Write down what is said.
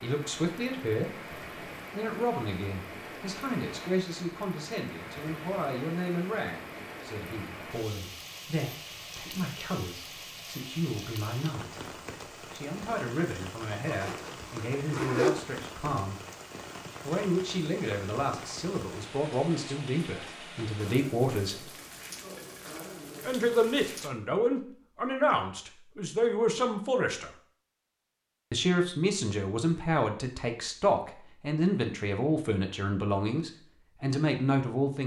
He looked swiftly at her, then at Robin again. "His Highness graciously condescended to inquire your name and rank," said he, pausing. "Then, take my colours, since you will be my knight." She untied a ribbon from her hair and gave it into an outstretched palm. The way in which she lingered over the last syllables brought Robin still deeper into the deep waters. "Enter the lift, Owen, unannounced, as though you were some forester." The sheriff's messenger was empowered to take stock and inventory of all furniture and belongings, and to make note of all things